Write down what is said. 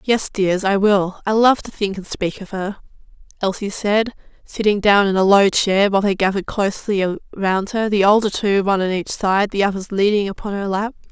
"Yes, dears, I will. I love to think and speak of her," Elsie said, sitting down in a low chair while they gathered closely around her, the older two, one on each side, the others leaning upon her lap.